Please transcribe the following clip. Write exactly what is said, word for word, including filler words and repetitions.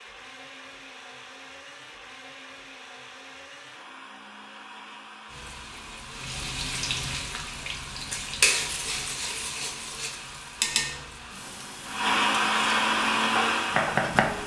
(no speech)